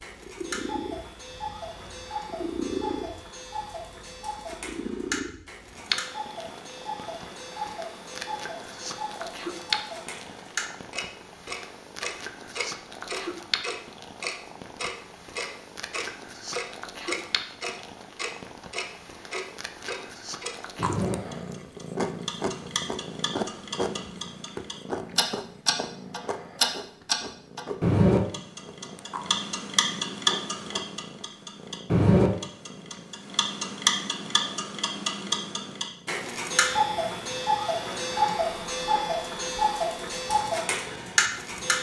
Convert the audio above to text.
(no speech)